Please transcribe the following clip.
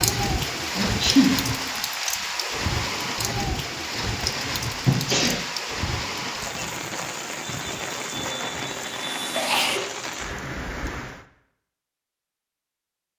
(no speech)